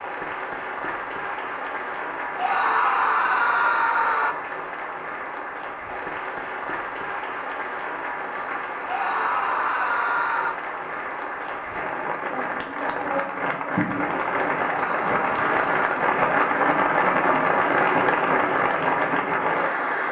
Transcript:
(no speech)